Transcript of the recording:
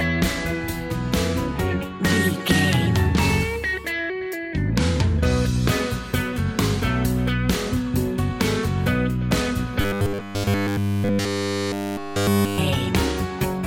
(no speech)